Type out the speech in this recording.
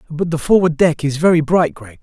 But the forward deck is very bright, Greg.